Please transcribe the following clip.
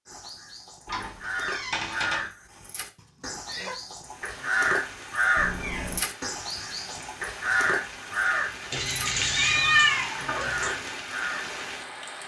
(no speech)